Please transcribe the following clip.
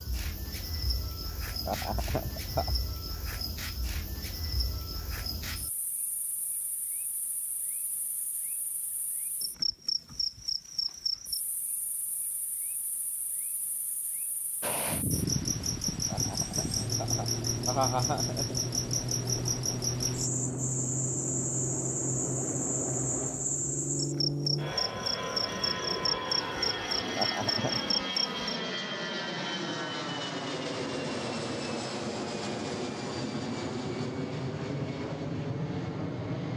(no speech)